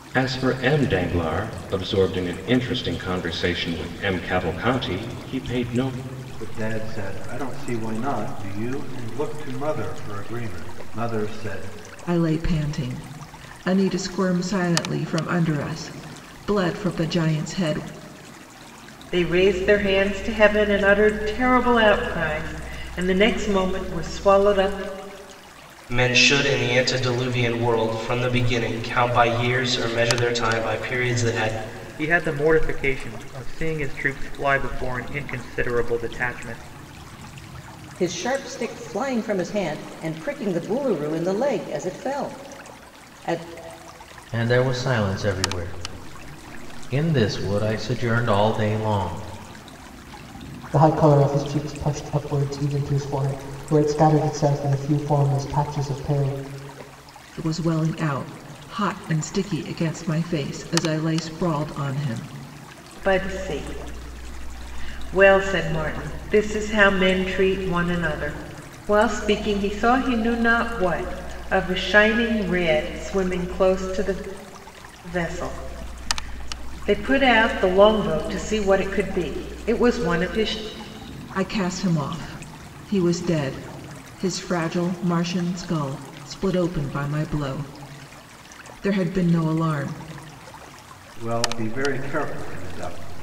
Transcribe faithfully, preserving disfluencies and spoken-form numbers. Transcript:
As for M. Danglars, absorbed in an interesting conversation with M. Cavalcanti, he paid no... But Dad said, I don't see why not, do you? And looked to Mother for agreement. Mother said... I lay panting. Anita squirmed silently from under us. Blood from the giant's head. They raised their hands to heaven and uttered terrible outcries, and the next moment were swallowed up. Men should in the antediluvian world, from the beginning, count by years or measure their time by periods that had... He had the mortification of seeing his troops fly before an inconsiderable detachment. His sharp stick flying from his hand and pricking the Boolooroo in the leg as it fell. At... And there was silence everywhere. In this wood I sojourned all day long. The high color of his cheeks pushed upwards even to his forehead, where it scattered itself in a few formless patches of pale. It was welling out, hot and sticky against my face as I lay sprawled on him. But see. Well, said Martin, this is how men treat one another. While speaking, he saw he knew not what, of a shining red swimming close to the vessel. They put out the longboat to see what it could be. It was one of his... I cast him off. He was dead, his fragile Martian skull split open by my blow. There had been no alarm. Well, be very careful, Miss Duck.